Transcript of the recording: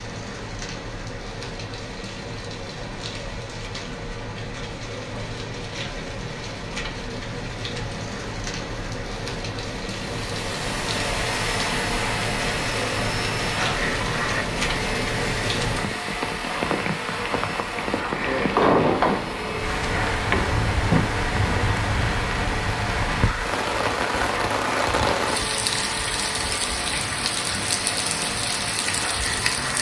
(no speech)